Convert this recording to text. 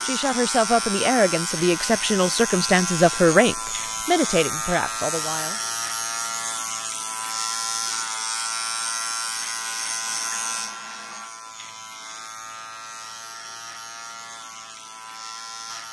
She shut herself up in the arrogance of the exceptional circumstances of her rank, meditating, perhaps, all the while.